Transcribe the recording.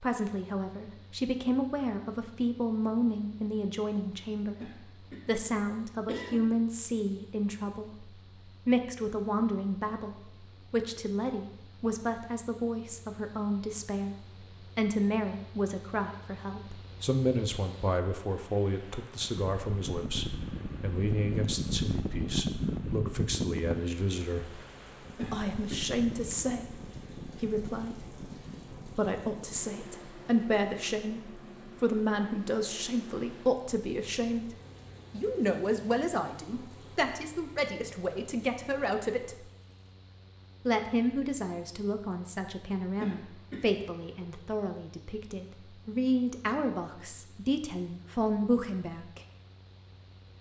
Presently, however, she became aware of a feeble moaning in the adjoining chamber, the sound of a human sea in trouble, mixed with a wandering babble, which to Letty was but as the voice of her own despair, and to Mary was a cry for help. Some minutes went by before Folliot took the cigar from his lips, and leaning against the chimney-piece, looked fixedly at his visitor. "I am ashamed to say," he replied, "but I ought to say it, and bear the shame, for the man who does shamefully ought to be ashamed." "You know as well as I do, that is the readiest way to get her out of it." Let him who desires to look on such a panorama, faithfully and thoroughly depicted, read Auerbach's Die Thelen von Buchenberg.